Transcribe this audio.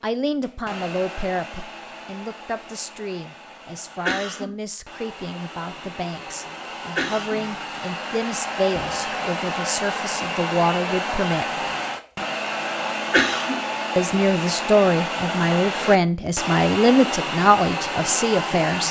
I leaned upon the low parapet and looked up the stream as far as the mist creeping about the banks and hovering in thinnest veils over the surface of the water would permit. As near the story of my old friend as my limited knowledge of sea affairs.